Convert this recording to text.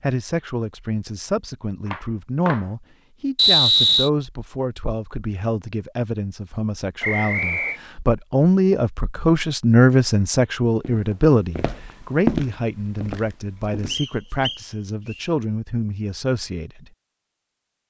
Had his sexual experiences subsequently proved normal, he doubts if those before 12 could be held to give evidence of homosexuality, but only of precocious nervous and sexual irritability, greatly heightened and directed by the secret practices of the children with whom he associated.